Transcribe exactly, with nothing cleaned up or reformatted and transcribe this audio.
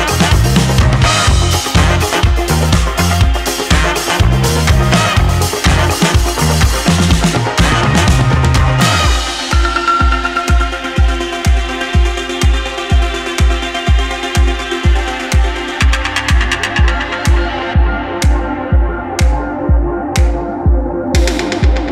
(no speech)